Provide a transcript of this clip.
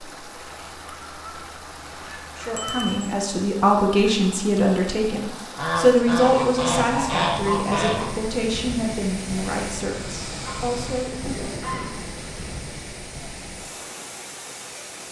shortcoming as to the obligations he had undertaken, so the result was as satisfactory as if the quotation had been from the right source. Also,